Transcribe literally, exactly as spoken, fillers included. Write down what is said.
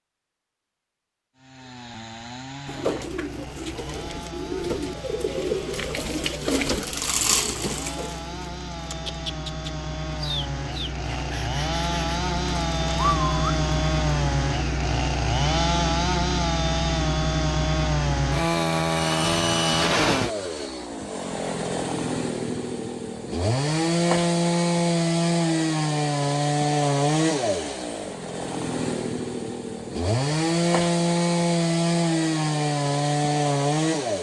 (no speech)